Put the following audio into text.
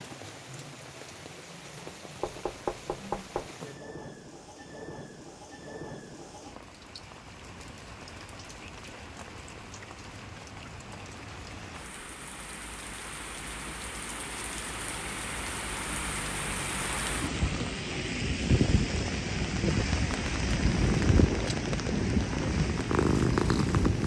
(no speech)